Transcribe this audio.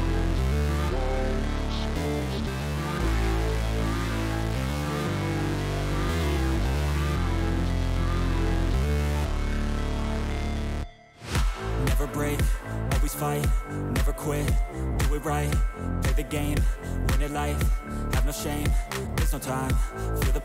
Never break, always fight, never quit, do it right, play the game, win it life, have no shame, there's no time, feel the